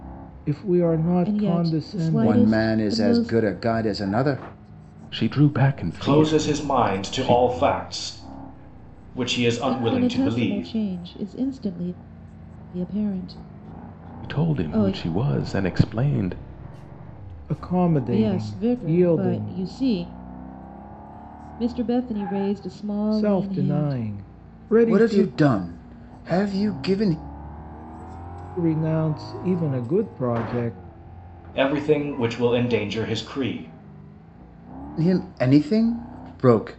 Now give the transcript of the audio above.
If we are not condescending... One man is as good a guide as another. She drew back and closes his mind to all facts, which he is unwilling to believe. Change is instantly apparent. We told him who she was and explained. Accommodating, yes, yielding. But you see, Mr. Bethany raised a small self-denying. What have you done? Have you given... renounce even a good project? Everything which will endanger his creed. Him anything? Broke